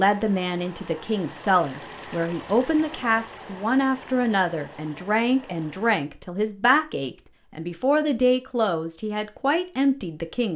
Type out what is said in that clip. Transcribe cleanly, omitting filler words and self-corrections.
led the man into the king's cellar, where he opened the casks one after another and drank till his back ached, and before the day closed he had quite emptied the king's